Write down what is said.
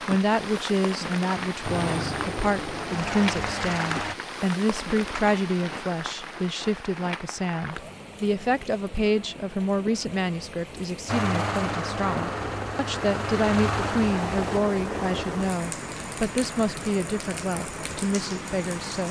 when that which is and that which was apart intrinsic stand, and this brief tragedy of flesh is shifted like a sand. The effect of a page of her more recent manuscript is exceedingly quaint and strong, such that did I meet the Queen, her glory I should know, but this must be a different wealth, to miss it beggars so.